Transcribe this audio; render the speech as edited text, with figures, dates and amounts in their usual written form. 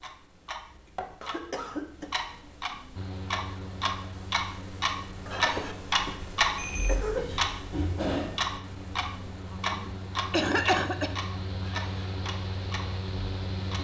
(no speech)